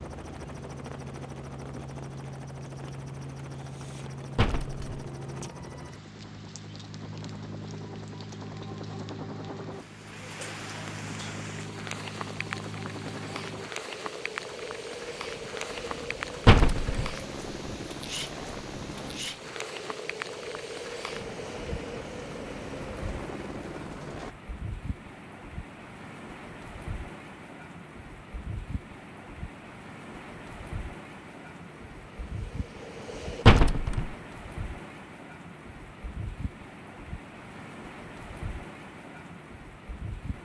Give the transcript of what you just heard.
(no speech)